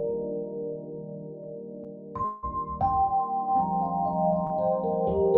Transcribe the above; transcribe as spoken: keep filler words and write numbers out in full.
(no speech)